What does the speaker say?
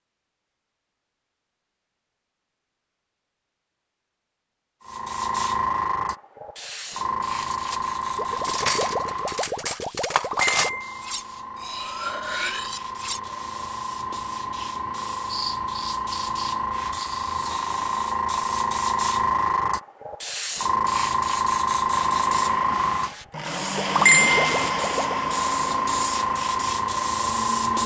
(no speech)